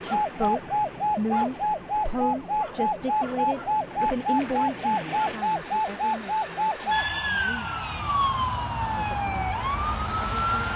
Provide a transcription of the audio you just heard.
She spoke, moved, posed, gesticulated, with an inborn genius shining through every note.